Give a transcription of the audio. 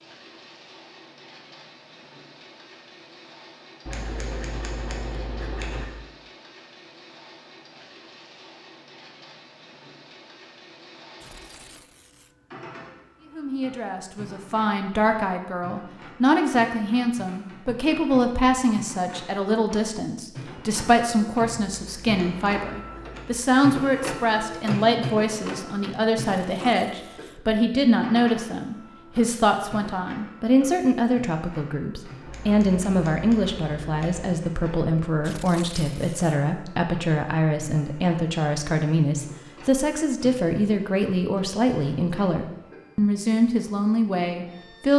He addressed was a fine, dark-eyed girl, not exactly handsome, but capable of passing as such at a little distance, despite some coarseness of skin and fiber. The sounds were expressed in light voices on the other side of the hedge, but he did not notice them. His thoughts went on. But in certain other tropical groups, and in some of our English butterflies, as the purple emperor, orange tip, etc., Apatura iris and Anthocharis cardaminus, the sexes differ either greatly or slightly in color. And resumed his lonely way,